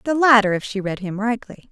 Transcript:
the latter if she read him rightly.